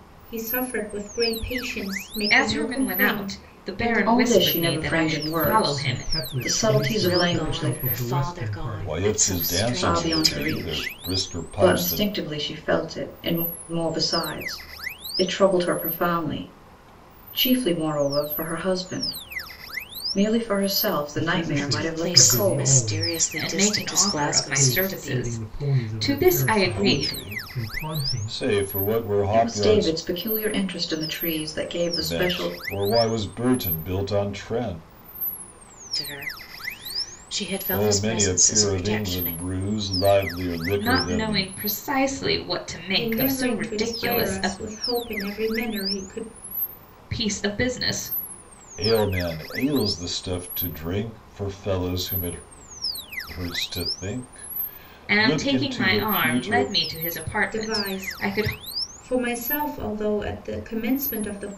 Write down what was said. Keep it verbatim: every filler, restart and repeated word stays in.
He suffered with great patience, making As Herman went out, the Baron whispered me that I should follow him. The subtleties of language like her father gone. Why, it's his dancing to the brisker pumps. But instinctively she felt it, and more besides. It troubled her profoundly. Chiefly, moreover, for her husband. Merely for herself, the nightmare might have left her cold. Mysteriously distant as Glasgow my services. To this I agreed. Say, for what were Hawkins? It was David's peculiar interest in the trees that gave the special... Or why was Burton built on Trent? To her, she had felt his presence as a protection. Brews, livelier liquor Not than knowing precisely what to make of so ridiculous a with hope in every manner he could piece of business. Ale, man, ale's the stuff to drink for fellows whom it hurts to think. And Look taking my arm led me to his apartment. Device. I could... For myself, although at the commencement of the